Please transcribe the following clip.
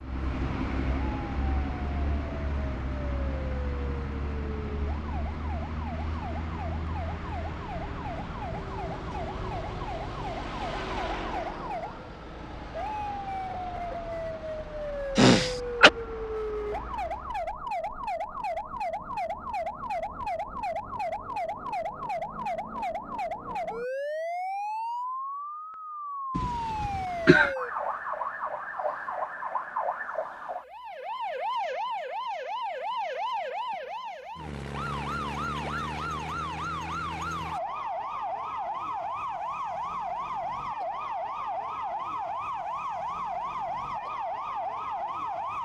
(no speech)